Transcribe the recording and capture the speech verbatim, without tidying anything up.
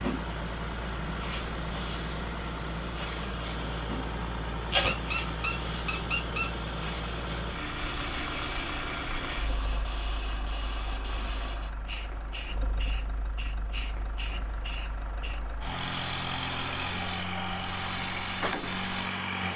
(no speech)